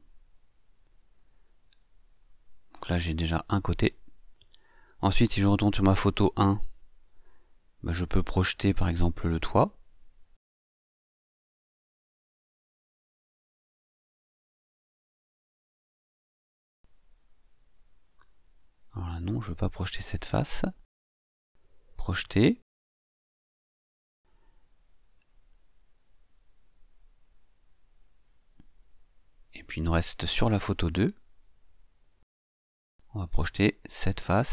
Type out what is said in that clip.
Donc là j'ai déjà un côté. Ensuite si je retourne sur ma photo 1, je peux projeter par exemple le toit. Alors là non, je ne veux pas projeter cette face. Projeter. Et puis il nous reste sur la photo 2. On va projeter cette face.